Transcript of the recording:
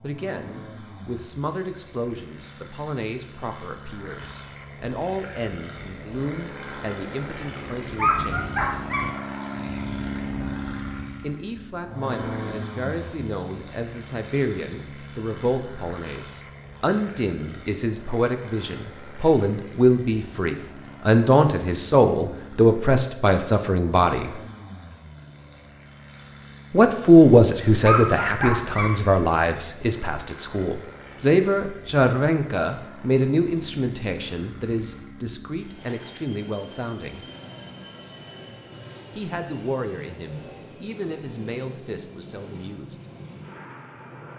But again, with smothered explosions, the Polonaise proper appears, and all ends in gloom and the impotent clanking of chains. In E-flat minor, it is variously known as the Siberian, the Revolt Polonaise. Undimmed is his poetic vision. Poland will be free. Undaunted his soul, though oppressed by a suffering body. What fool was it who said that the happiest times of our lives is passed at school? Xaver Jarvenka made a new instrumentation that is discreet and extremely well-sounding. He had the warrior in him, even if his mailed fist was seldom used.